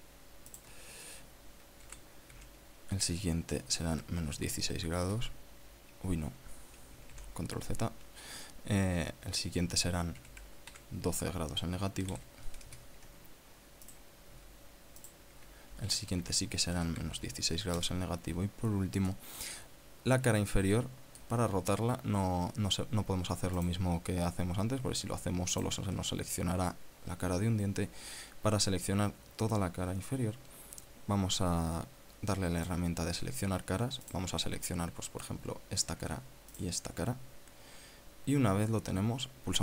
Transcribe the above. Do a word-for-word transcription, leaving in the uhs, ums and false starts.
El siguiente serán menos dieciséis grados. Uy, no. Control Z. Eh, el siguiente serán doce grados en negativo. El siguiente sí que serán menos dieciséis grados en negativo. Y por último, la cara inferior, para rotarla no, no, se, no podemos hacer lo mismo que hacemos antes, porque si lo hacemos solo se nos seleccionará la cara de un diente. Para seleccionar toda la cara inferior, vamos a darle a la herramienta de seleccionar caras. Vamos a seleccionar, pues por ejemplo, esta cara y esta cara. Y una vez lo tenemos, pulsamos